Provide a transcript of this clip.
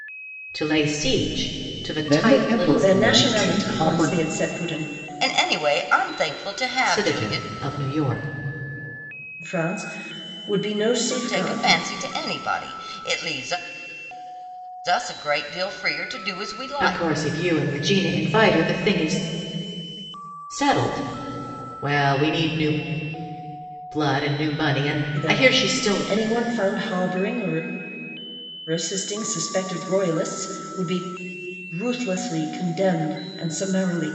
to lay siege to the tight little their nationality once they had set foot in. And anyway, I'm thankful to have citizen of New York. France would be no safeguard. Take a fancy to anybody. It leaves us a great deal freer to do as we like. Of course, if you and Regina invite her, the thing is settled. Well, we need new blood and new money, and I hear she's still... Anyone found harboring or assisting suspected royalists would be ruthlessly condemned and summarily